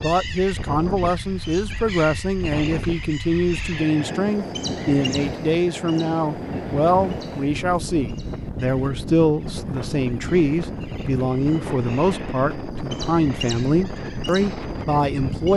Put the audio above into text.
but his convalescence is progressing, and if he continues to gain strength in 8 days from now, well, we shall see. There were still the same trees, belonging for the most part to the pine family, by employing